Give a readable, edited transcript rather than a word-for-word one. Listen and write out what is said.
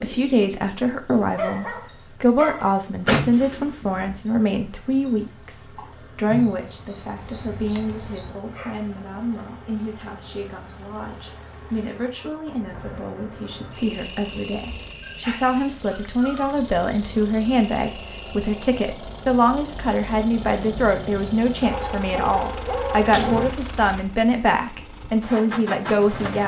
a few days after her arrival, gilbert osmond descended from Florence and remained 3 weeks, during which the fact of her being with his old friend Madame Monk, in whose house she had gone to lodge, made it virtually inevitable that he should see her every day. She saw him slip a $20 bill into her handbag with her ticket. "So long as Cutter had me by the throat there was no chance for me at all. I got hold of his thumb and bent it back until he let go with a yowl.